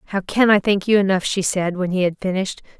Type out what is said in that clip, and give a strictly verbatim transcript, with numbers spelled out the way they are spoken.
"How can I thank you enough?" she said when he had finished.